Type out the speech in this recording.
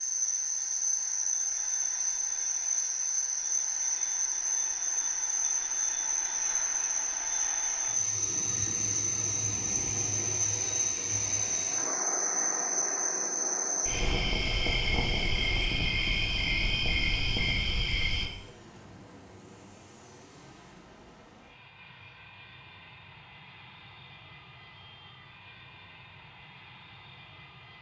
(no speech)